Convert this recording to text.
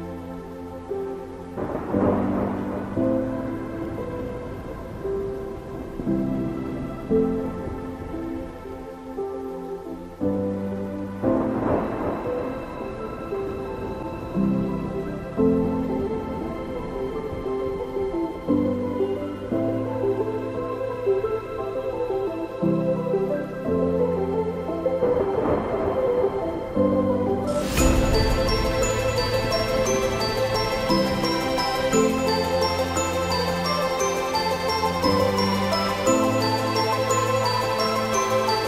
(no speech)